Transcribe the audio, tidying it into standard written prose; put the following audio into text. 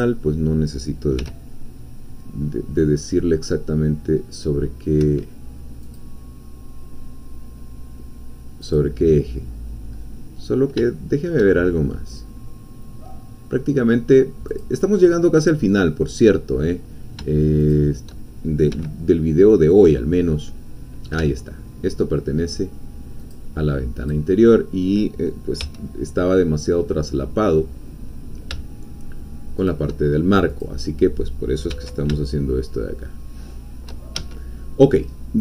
pues no necesito de decirle exactamente sobre qué eje, solo que déjeme ver algo más. Prácticamente estamos llegando casi al final, por cierto, del video de hoy, al menos. Ahí está. Esto pertenece a la ventana interior y pues estaba demasiado traslapado con la parte del marco, así que pues por eso es que estamos haciendo esto de acá. Ok.